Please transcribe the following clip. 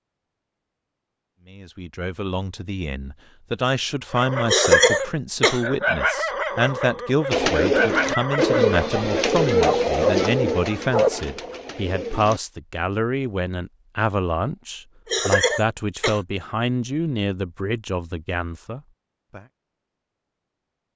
Me as we drove along to the inn, that I should find myself a principal witness, and that Gilverthwaite would come into the matter more prominently than anybody fancied. He had passed the gallery when an avalanche, like that which fell behind you near the bridge of the Ganther,